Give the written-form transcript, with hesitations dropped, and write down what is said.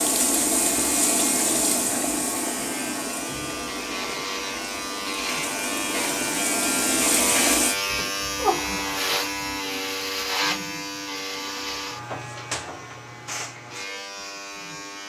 (no speech)